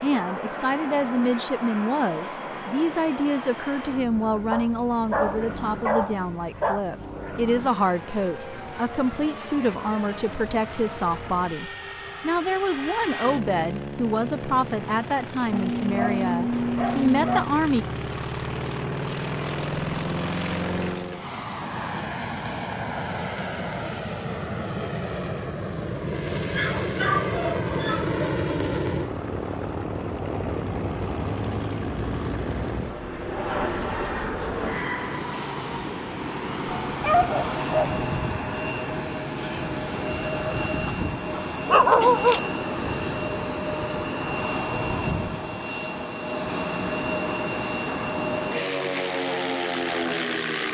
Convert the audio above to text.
And, excited as the midshipman was, these ideas occurred to him while running along over the top of the downlight cliff. It is a hard coat, a complete suit of armor to protect his soft body. Now there was one Obed, who was a prophet at that time in Samaria. He met the army